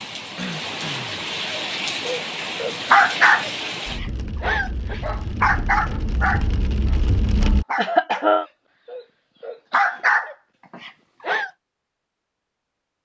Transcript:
(no speech)